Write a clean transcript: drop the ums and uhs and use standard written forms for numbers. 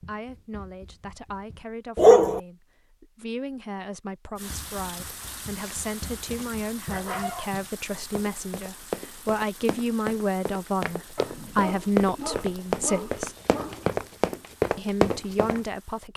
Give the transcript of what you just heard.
I acknowledge that I carried off Maureen, viewing her as my promised bride, and have sent her to my own home in the care of the trusty messenger, where I give you my word of honour. I have not been since. Him to yonder apothecary.